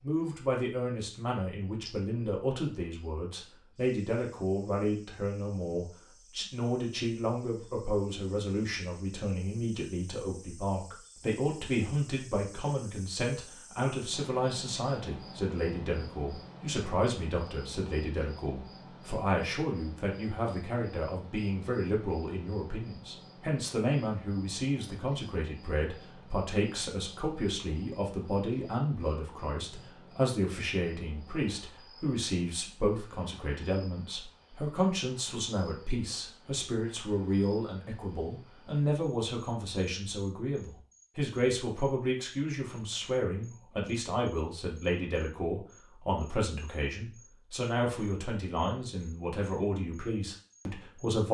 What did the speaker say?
Moved by the earnest manner in which Belinda uttered these words, Lady Delacour rallied her no more, nor did she longer oppose her resolution of returning immediately to Oakley Park. "They ought to be hunted by common consent out of civilized society," said Lady Delacour. "You surprise me, Doctor," said Lady Delacour, "for I assure you that you have the character of being very liberal in your opinions. Hence the layman who receives the consecrated bread partakes as copiously of the body and blood of Christ as the officiating priest, who receives both consecrated elements." Her conscience was now at peace, her spirits were real and equable, and never was her conversation so agreeable. "His Grace will probably excuse you from swearing, at least I will," said Lady Delacour, "on the present occasion. So now for your 20 lines, in whatever order you please." Was a